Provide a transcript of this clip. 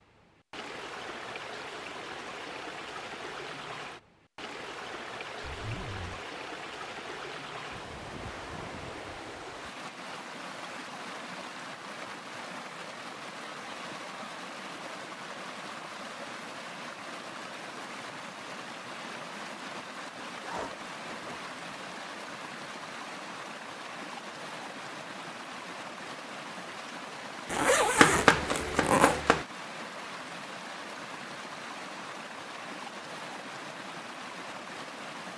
(no speech)